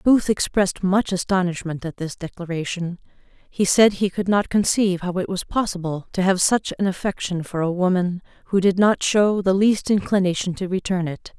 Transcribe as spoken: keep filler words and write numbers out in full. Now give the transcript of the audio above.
Booth expressed much astonishment at this declaration. He said he could not conceive how it was possible to have such an affection for a woman who did not show the least inclination to return it.